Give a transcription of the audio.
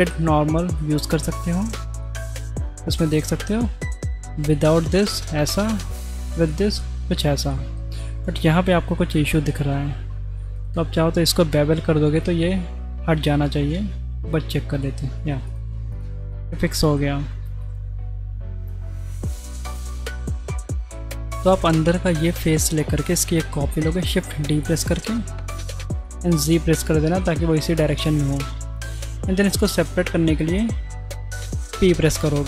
Normal use कर सकते हो। इसमें देख सकते हो विदाउट दिस ऐसा, विद दिस कुछ ऐसा, बट यहाँ पे आपको कुछ इशू दिख रहा है। तो आप चाहो तो इसको बेवल कर दोगे तो ये हट जाना चाहिए, बट चेक कर लेते हैं। या फिक्स हो गया। तो आप अंदर का ये फेस लेकर के इसकी एक कॉपी लोगे, शिफ्ट डी प्रेस करके एंड जी प्रेस कर देना ताकि वो इसी डायरेक्शन में हो। एंड देन इसको सेपरेट करने के लिए पी प्रेस करोगे।